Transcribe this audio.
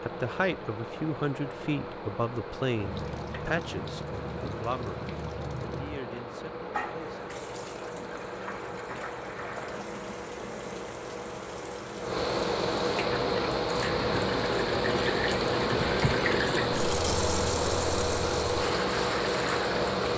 At the height of a few hundred feet above the plain, patches of conglomerate appeared in several places.